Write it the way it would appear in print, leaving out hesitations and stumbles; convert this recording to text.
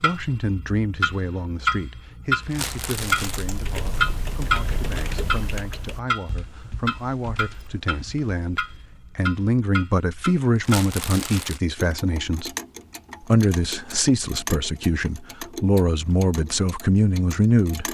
Washington dreamed his way along the street, his fancy flitting from frame to hog, from hog to banks, from banks to Eyewater, from Eyewater to Tennessee land, and lingering but a feverish moment upon each of these fascinations. Under this ceaseless persecution, Laura's morbid self-communing was renewed.